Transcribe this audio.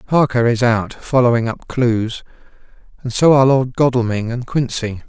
Harker is out following up clues, and so are Lord Godalming and Quincy.